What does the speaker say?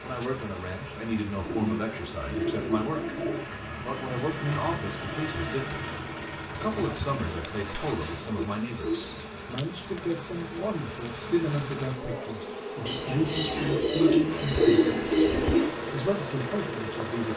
When I worked on a ranch, I needed no form of exercise except my work. But when I worked in the office, the pace was different. A couple of summers I played polo with some of my neighbors. Managed to get some wonderful cinematograph pictures of the tiny pictures of Fiji and Cuba, as well as some photographs of these